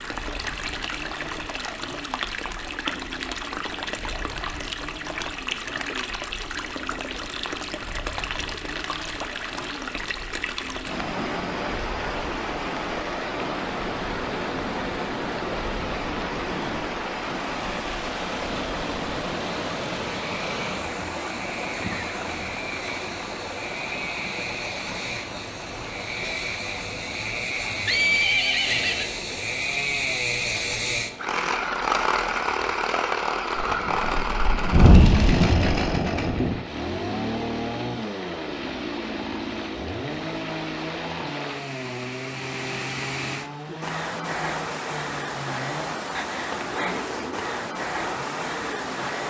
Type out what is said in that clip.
(no speech)